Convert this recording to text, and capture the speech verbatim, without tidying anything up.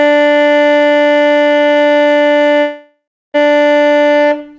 (no speech)